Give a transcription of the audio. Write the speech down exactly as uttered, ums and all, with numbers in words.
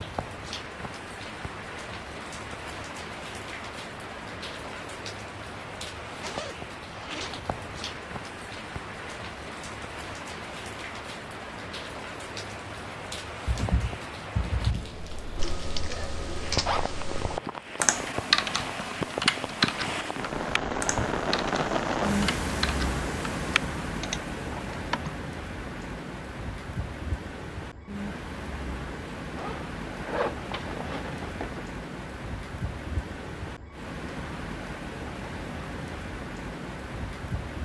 (no speech)